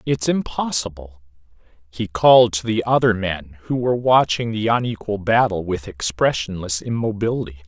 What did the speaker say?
It's impossible." He called to the other men who were watching the unequal battle with expressionless immobility.